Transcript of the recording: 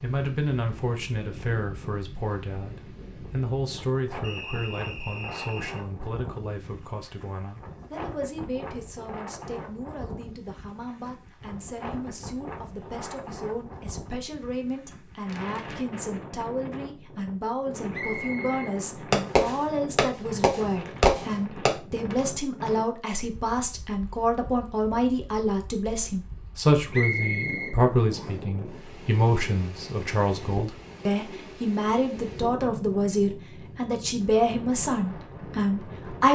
It might have been an unfortunate affair for his poor dad, and the whole story threw a queer light upon the social and political life of Costaguana. Then the wazir bade his servants take Nur al-Din to the hammam bath and send him a suit of the best of his own especial raiment, and napkins and towelry, and bowls and perfume burners, and all else that was required. And they blessed him aloud as he passed, and called upon Almighty Allah to bless him. Such were the, properly speaking, emotions of Charles Gould. He married the daughter of the wazir, and that she bare him a son. And I